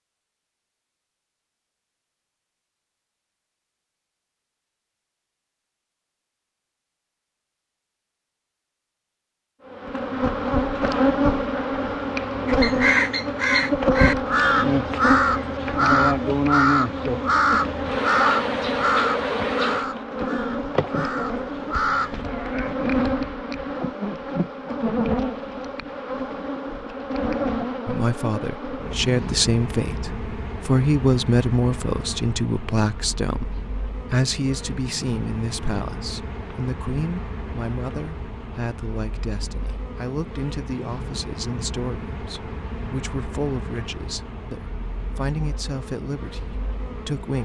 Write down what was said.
My father shared the same fate, for he was metamorphosed into a black stone, as he is to be seen in this palace. And the queen, my mother, had the like destiny. I looked into the offices and storerooms, which were full of riches, but finding itself at liberty, took wing